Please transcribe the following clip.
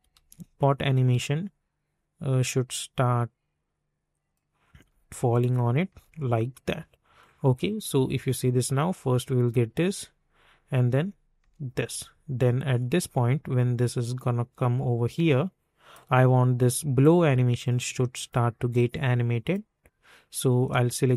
pot animation should start falling on it like that. Okay, so if you see this now, first we will get this and then this. Then at this point, when this is gonna come over here, I want this blow animation should start to get animated. So I'll select